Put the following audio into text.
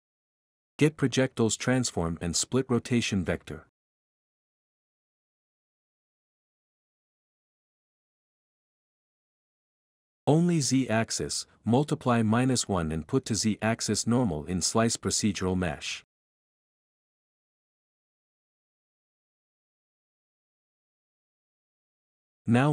Get projectiles transform and split rotation vector. Only z-axis, multiply -1 and put to z-axis normal in slice procedural mesh. Now